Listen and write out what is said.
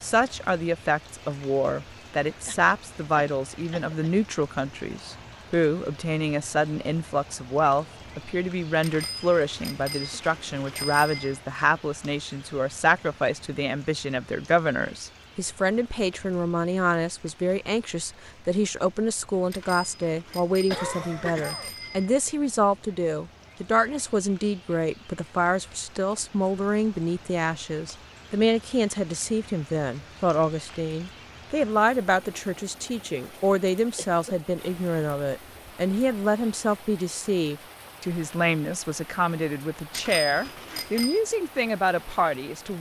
Such are the effects of war, that it saps the vitals even of the neutral countries, who, obtaining a sudden influx of wealth, appear to be rendered flourishing by the destruction which ravages the hapless nations who are sacrificed to the ambition of their governors. His friend and patron Romanianus was very anxious that he should open a school in Tagaste while waiting for something better, and this he resolved to do. The darkness was indeed great, but the fires were still smoldering beneath the ashes. The Manichaeans had deceived him then, thought Augustine. They had lied about the Church's teaching, or they themselves had been ignorant of it, and he had let himself be deceived. To his lameness was accommodated with a chair. The amusing thing about a party is to